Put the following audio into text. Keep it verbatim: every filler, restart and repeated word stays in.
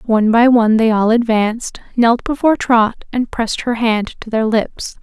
One by one they all advanced, knelt before Trot, and pressed her hand to their lips.